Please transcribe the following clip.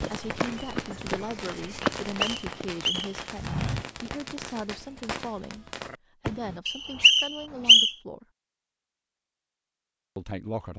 As he came back into the library with an empty cage in his hand he heard the sound of something falling, and then of something scuttling along the floor. "It'll take Lockit.